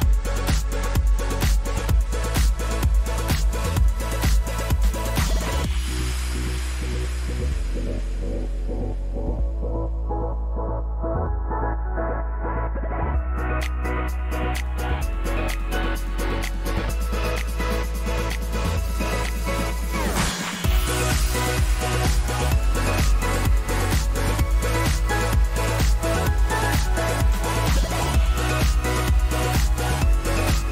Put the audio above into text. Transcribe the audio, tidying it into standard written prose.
(no speech)